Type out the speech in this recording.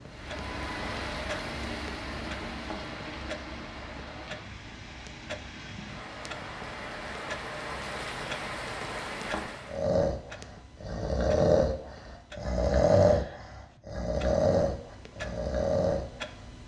(no speech)